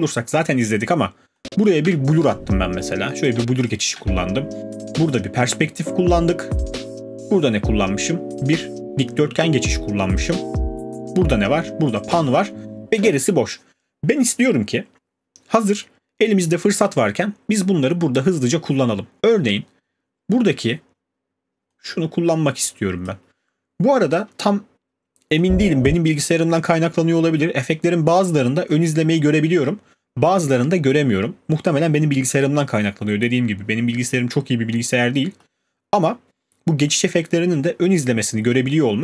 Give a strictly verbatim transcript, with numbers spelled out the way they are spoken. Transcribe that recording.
olursak zaten izledik ama buraya bir blur attım ben mesela. Şöyle bir blur geçişi kullandım. Burada bir perspektif kullandık. Burada ne kullanmışım? Bir dikdörtgen geçiş kullanmışım. Burada ne var? Burada pan var ve gerisi boş. Ben istiyorum ki hazır elimizde fırsat varken biz bunları burada hızlıca kullanalım. Örneğin buradaki şunu kullanmak istiyorum ben. Bu arada tam emin değilim. Benim bilgisayarımdan kaynaklanıyor olabilir. Efektlerin bazılarında ön izlemeyi görebiliyorum. Bazılarında göremiyorum. Muhtemelen benim bilgisayarımdan kaynaklanıyor. Dediğim gibi benim bilgisayarım çok iyi bir bilgisayar değil. Ama bu geçiş efektlerinin de ön izlemesini görebiliyor olmak